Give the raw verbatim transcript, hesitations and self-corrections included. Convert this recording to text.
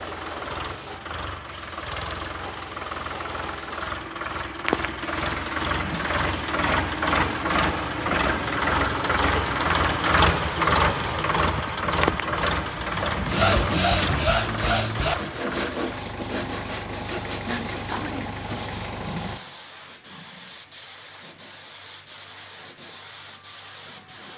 (no speech)